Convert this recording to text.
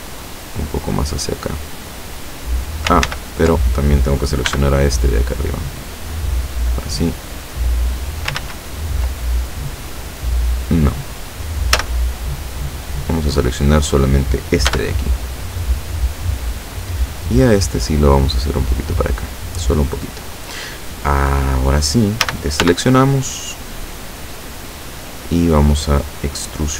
un poco más hacia acá. Pero también tengo que seleccionar a este de acá arriba. Así. No. Vamos a seleccionar solamente este de aquí. Y a este sí lo vamos a hacer un poquito para acá. Solo un poquito. Ahora sí, deseleccionamos. Y vamos a extrusionar.